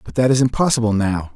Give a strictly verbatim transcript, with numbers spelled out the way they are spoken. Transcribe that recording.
But that is impossible now.